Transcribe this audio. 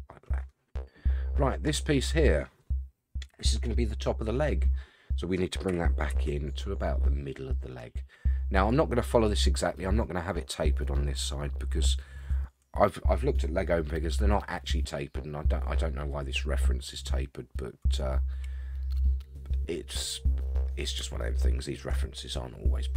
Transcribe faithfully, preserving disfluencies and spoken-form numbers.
like that. Right, this piece here, this is going to be the top of the leg. So we need to bring that back in to about the middle of the leg. Now, I'm not going to follow this exactly. I'm not going to have it tapered on this side because I've I've looked at Lego figures. They're not actually tapered, and I don't I don't know why this reference is tapered, but uh, it's it's just one of them things. These references aren't always